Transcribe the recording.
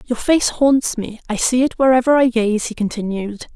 Your face haunts me. I see it wherever I gaze, he continued.